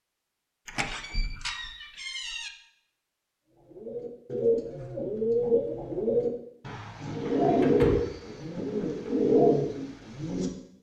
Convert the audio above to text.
(no speech)